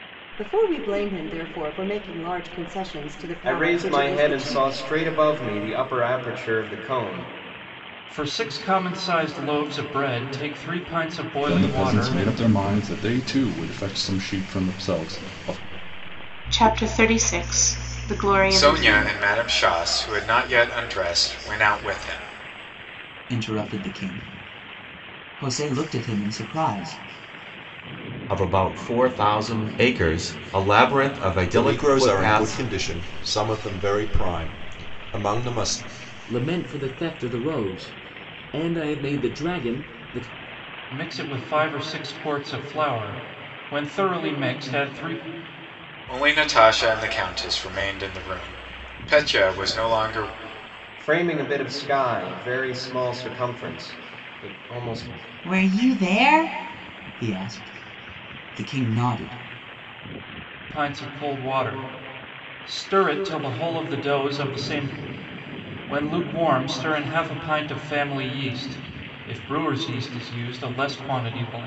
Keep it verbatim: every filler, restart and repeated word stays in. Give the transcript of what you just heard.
Before we blame him, therefore, for making large concessions to the power... I raised my head and saw straight above me the upper aperture of the cone. For six common-sized loaves of bread, take three pints of boiling water... Then the peasants water. made up their minds that they too would fetch some sheep from themselves. Oh. Chapter thirty-six. The Glory of Sonia and Madame Chasse, who had not yet undressed, went out with him. Interrupted the king. José looked at him in surprise. Of about four thousand acres, a labyrinth of idyllic footpaths are in good condition, some of them very prime. Among them must lament for the theft of the rose, and I have made the dragon the... Mix it with five or six quarts of flour. When thoroughly mixed, add three... Only Natasha and the Countess remained in the room. Petya was no longer... Framing a bit of sky, very small circumference. It almost... Were you there? He asked. The king nodded. Pints of cold water. Stir it till the whole of the dough is of the same... When lukewarm, stir in half a pint of family yeast. If brewer's yeast is used, a less quantity will